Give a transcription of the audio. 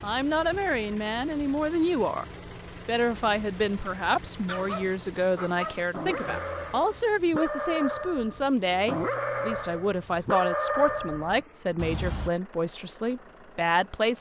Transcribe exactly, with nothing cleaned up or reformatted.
I'm not a marrying man any more than you are. Better if I had been perhaps more years ago than I care to think about. I'll serve you with the same spoon someday. At least I would if I thought it sportsmanlike, said Major Flint boisterously. Bad place